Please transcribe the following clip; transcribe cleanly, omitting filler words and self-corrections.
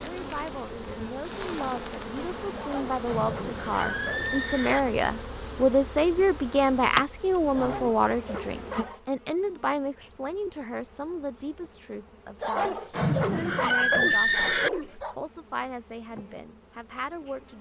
Bible readers knows and loves the beautiful scene by the well of Sychar in Samaria, where the Savior began by asking a woman for water to drink, and ended by explaining to her some of the deepest truths of God. Samaritan doctors, falsified as they had been, have had a work to do.